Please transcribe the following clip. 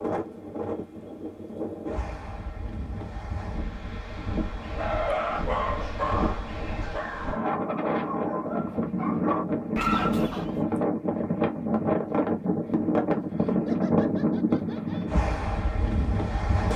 (no speech)